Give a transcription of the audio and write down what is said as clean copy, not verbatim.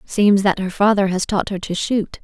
Seems that her father has taught her to shoot.